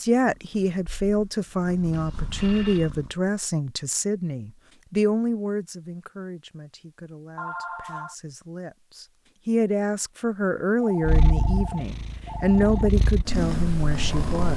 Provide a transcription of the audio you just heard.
Yet he had failed to find the opportunity of addressing to Sydney the only words of encouragement he could allow to pass his lips. He had asked for her earlier in the evening, and nobody could tell him where she was.